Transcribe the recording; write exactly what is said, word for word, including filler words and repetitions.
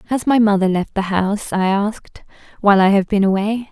"Has my mother left the house?" I asked, "while I have been away?"